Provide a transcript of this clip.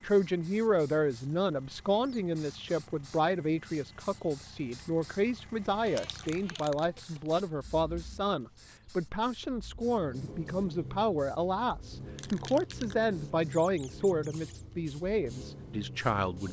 Trojan hero there is none, absconding in this ship with bride of Atreus' cuckold seed, nor crazed Medea, stained by life and blood of her father's son. But passion scorn becomes of power, alas, who courts his end by drawing sword amidst these waves. His child would